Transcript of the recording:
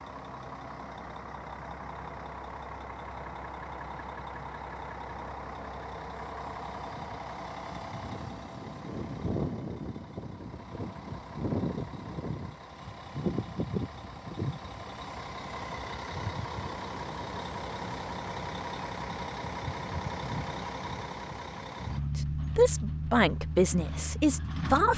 This bank business is far